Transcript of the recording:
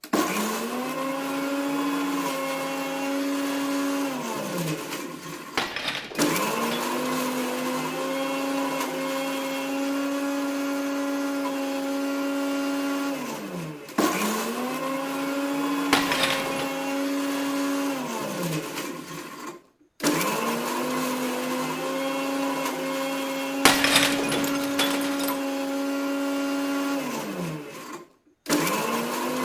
(no speech)